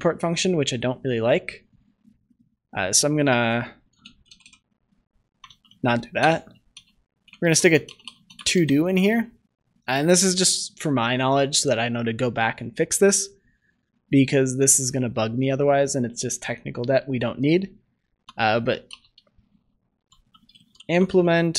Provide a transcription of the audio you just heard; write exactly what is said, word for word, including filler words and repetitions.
import function, which I don't really like. Uh, so I'm gonna not do that. We're gonna stick a to-do in here. And this is just for my knowledge so that I know to go back and fix this, because this is gonna bug me otherwise, and it's just technical debt we don't need. Uh, but implement